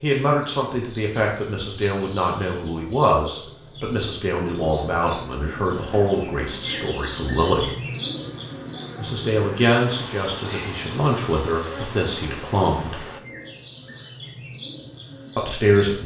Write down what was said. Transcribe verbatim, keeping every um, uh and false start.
He had muttered something to the effect that Missus Dale would not know who he was, but Missus Dale knew all about him and had heard the whole of Grace's story from Lily. Missus Dale again suggested that he should lunch with her. At this, he declined. Upstairs at